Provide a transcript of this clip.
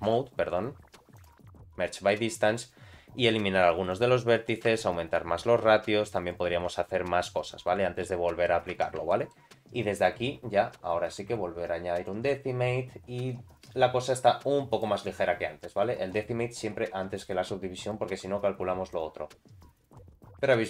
Mode, perdón. Merge by Distance. Y eliminar algunos de los vértices, aumentar más los ratios. También podríamos hacer más cosas, ¿vale? Antes de volver a aplicarlo, ¿vale? Y desde aquí ya, ahora sí que volver a añadir un Decimate y la cosa está un poco más ligera que antes, ¿vale? El Decimate siempre antes que la Subdivisión porque si no calculamos lo otro. Pero habéis